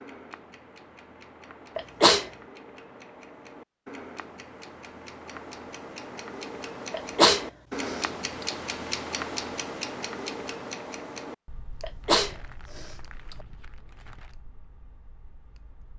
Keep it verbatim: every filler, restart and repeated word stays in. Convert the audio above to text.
(no speech)